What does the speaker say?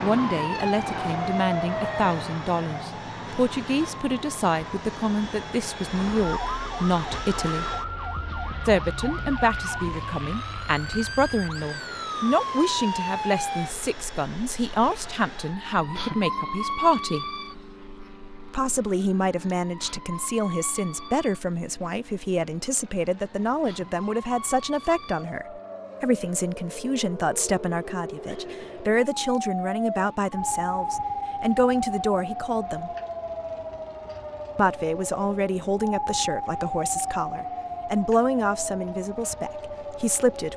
One day a letter came demanding $1,000. Portuguese put it aside with the comment that this was New York, not Italy. Surbiton and Battersby were coming, and his brother-in-law. Not wishing to have less than 6 guns, he asked Hampton how he could make up his party. Possibly he might have managed to conceal his sins better from his wife if he had anticipated that the knowledge of them would have had such an effect on her. Everything's in confusion, thought Stepan Arkadyevitch. There are the children running about by themselves. And going to the door, he called them. Matvey was already holding up the shirt like a horse's collar, and blowing off some invisible speck, he slipped it